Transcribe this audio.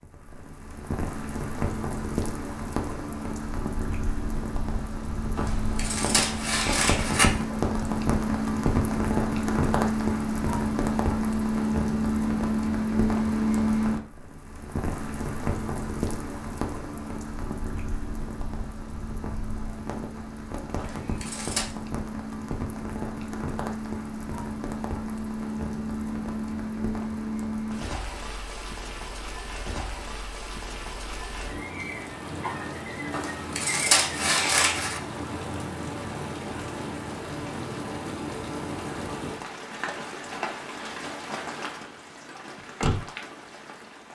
(no speech)